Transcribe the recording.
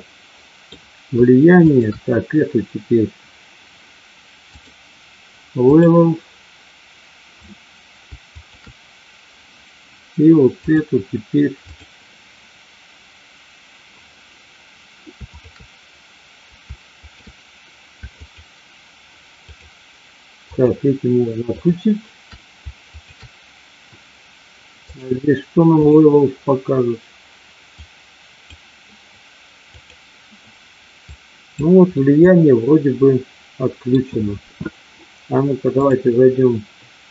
влияние. Так, эту теперь level. И вот эту теперь так, эти можно отключить. А здесь что нам levels покажет? Ну вот влияние вроде бы отключено. А ну-ка давайте зайдем